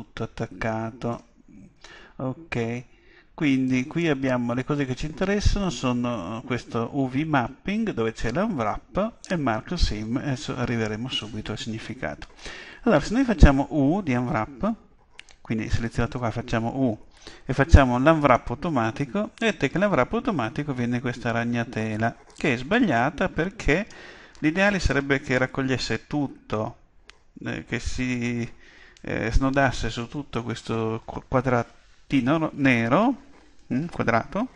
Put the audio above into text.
tutto attaccato. Ok, quindi qui abbiamo le cose che ci interessano, sono questo UV mapping dove c'è l'unwrap e il marker sim. Adesso arriveremo subito al significato. Allora, se noi facciamo U di unwrap, quindi selezionato qua, facciamo U e facciamo l'unwrap automatico, vedete che l'unwrap automatico viene questa ragnatela, che è sbagliata perché l'ideale sarebbe che raccogliesse tutto, che si snodasse su tutto questo quadratino nero, quadrato,